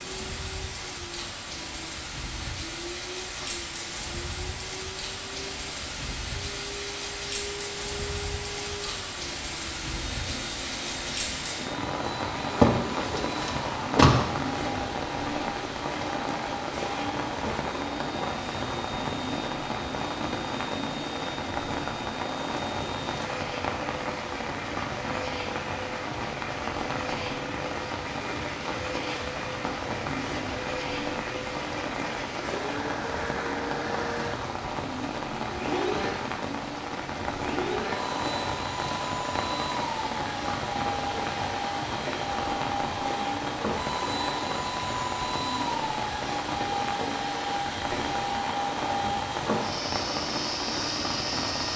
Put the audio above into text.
(no speech)